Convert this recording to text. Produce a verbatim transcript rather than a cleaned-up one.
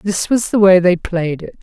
This was the way they played it.